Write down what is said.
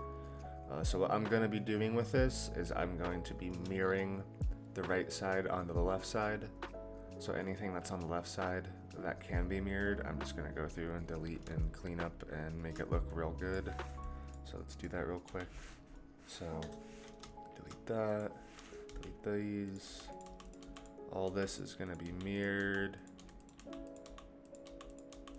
So what I'm going to be doing with this is I'm going to be mirroring the right side onto the left side. So anything that's on the left side that can be mirrored, I'm just going to go through and delete and clean up and make it look real good. So let's do that real quick. So delete that, delete these. All this is going to be mirrored.